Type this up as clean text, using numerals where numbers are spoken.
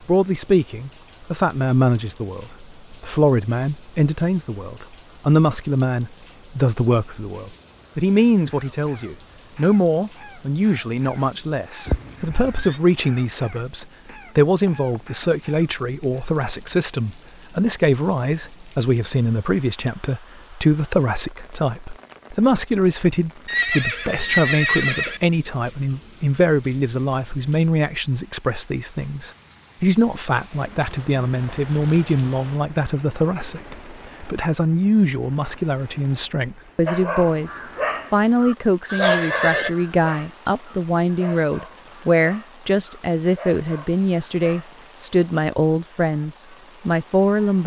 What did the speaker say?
Broadly speaking, the fat man manages the world, the florid man entertains the world, and the muscular man does the work of the world. But he means what he tells you, no more and usually not much less. For the purpose of reaching these suburbs, there was involved the circulatory or thoracic system, and this gave rise, as we have seen in the previous chapter, to the thoracic type. The muscular is fitted with the best travelling equipment of any type and invariably lives a life whose main reactions express these things. It is not fat like that of the alimentive, nor medium long like that of the thoracic, but has unusual muscularity and strength. Inquisitive boys, finally coaxing the refractory guy up the winding road, where, just as if it had been yesterday, stood my old friends, my 4